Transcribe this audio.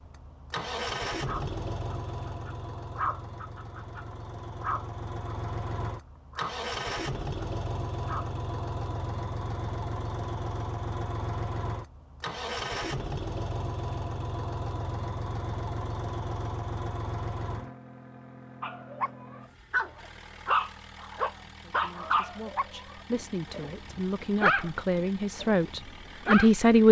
Watch, listening to it and looking up and clearing his throat, and he said he was